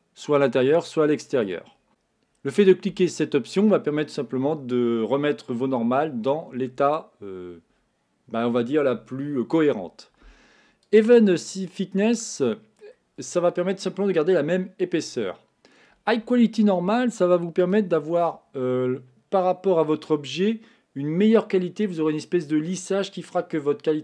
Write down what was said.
soit à l'intérieur, soit à l'extérieur. Le fait de cliquer cette option va permettre simplement de remettre vos normales dans l'état, on va dire, la plus cohérente. Even Thickness, ça va permettre simplement de garder la même épaisseur. High Quality Normal, ça va vous permettre d'avoir, par rapport à votre objet, une meilleure qualité. Vous aurez une espèce de lissage qui fera que votre qualité